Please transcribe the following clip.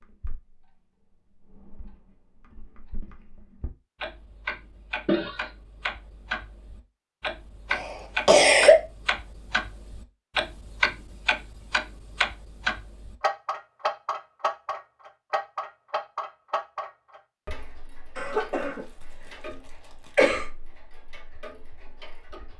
(no speech)